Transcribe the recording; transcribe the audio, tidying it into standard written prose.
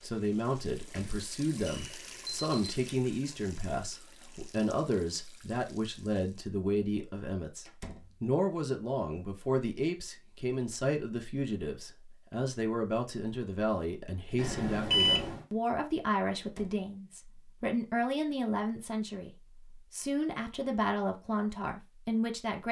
So they mounted and pursued them, some taking the eastern pass, and others that which led to the Wadi of Emmets. Nor was it long before the apes came in sight of the fugitives, as they were about to enter the valley, and hastened after them. War of the Irish with the Danes, written early in the 11th century, soon after the Battle of Clontarf, in which that great